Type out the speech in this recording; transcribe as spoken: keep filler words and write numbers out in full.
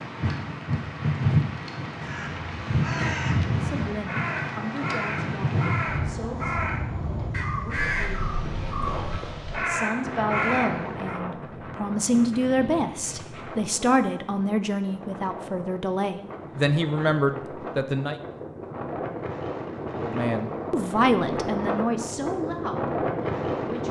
Sebulan underground so sons bowed low and, promising to do their best, they started on their journey without further delay. Then he remembered that the night man violent and the noise so loud